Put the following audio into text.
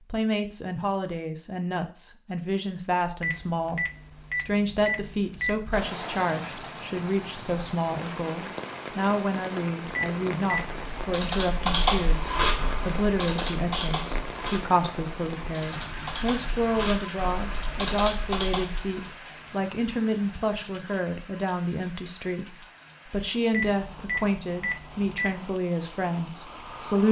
Playmates and holidays and nuts and visions vast and small, strange that defeat so precious charged should reach so small a goal. Now when I read not, for interrupting tears obliterate the etchings, too costly for repair. No squirrel went abroad, a dog's belated feet like intermittent plush were heard adown the empty street. But she and death, acquainted, meet tranquilly as friends, salute